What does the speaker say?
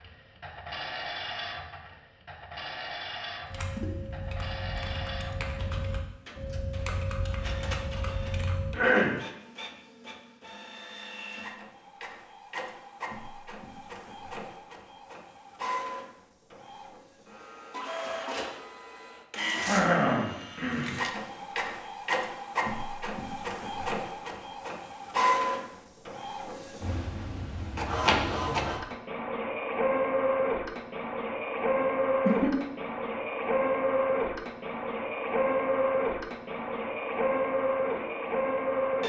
(no speech)